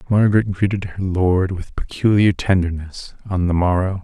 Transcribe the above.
Margaret greeted her lord with peculiar tenderness on the morrow,